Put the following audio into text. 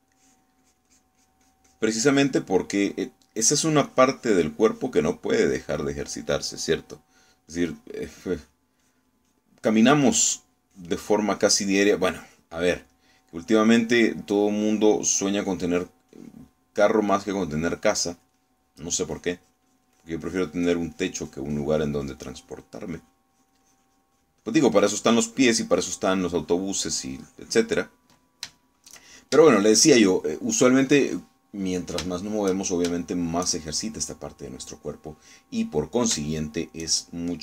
Precisamente porque esa es una parte del cuerpo que no puede dejar de ejercitarse, ¿cierto? Es decir, caminamos de forma casi diaria. Bueno, a ver, últimamente todo el mundo sueña con tener carro más que con tener casa. No sé por qué. Porque yo prefiero tener un techo que un lugar en donde transportarme. Pues digo, para eso están los pies y para eso están los autobuses y etcétera. Pero bueno, le decía yo, usualmente mientras más nos movemos, obviamente más se ejercita esta parte de nuestro cuerpo y por consiguiente es mucho